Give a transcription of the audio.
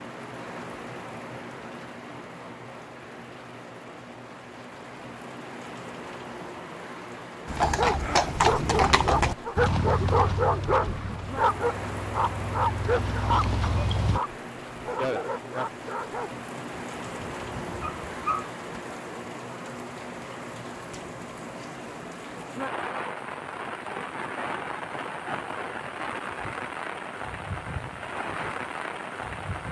(no speech)